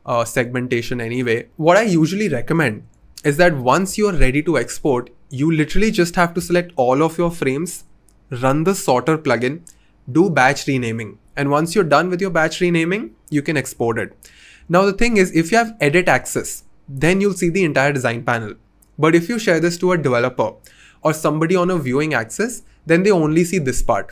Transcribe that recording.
segmentation anyway. What I usually recommend is that once you're ready to export, you literally just have to select all of your frames, run the sorter plugin, do batch renaming. And once you're done with your batch renaming, you can export it. Now the thing is, if you have edit access, then you'll see the entire design panel. But if you share this to a developer or somebody on a viewing access, then they only see this part.